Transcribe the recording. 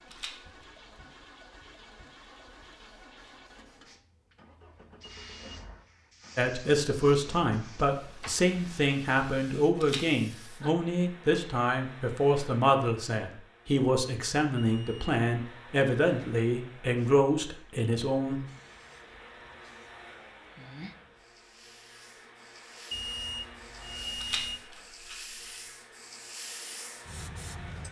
That is the first time, but the same thing happened over again, only this time the foster mother said. He was examining the plant, evidently engrossed in his own.